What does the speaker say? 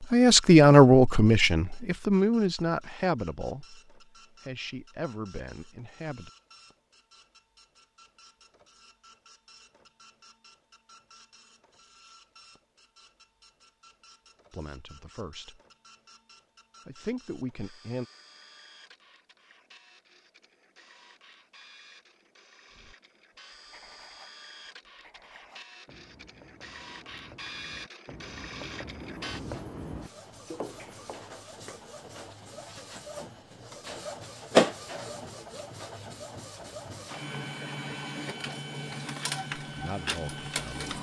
I ask the Honor Roll Commission, if the moon is not habitable, has she ever been inhabited? Complement of the first. I think that we can answer. Not at all.